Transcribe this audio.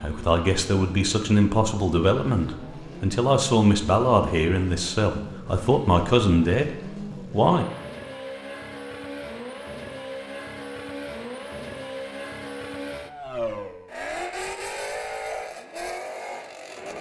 How could I guess there would be such an impossible development? Until I saw Miss Ballard here in this cell, I thought my cousin dead. Why?